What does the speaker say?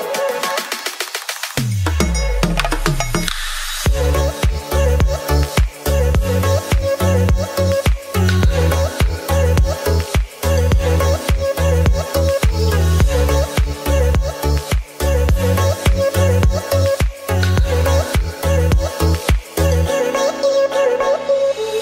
(no speech)